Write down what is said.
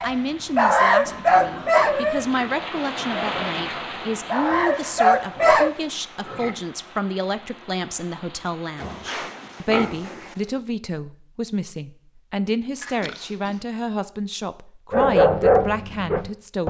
I mention these last three because my recollection of that night is only the sort of prudish effulgence from the electric lamps in the hotel lounge. Baby, little Vito, was missing, and in hysterics she ran to her husband's shop, crying that the Black Hand had stolen